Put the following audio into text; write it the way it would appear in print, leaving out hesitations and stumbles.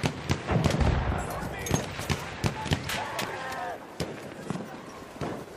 (no speech)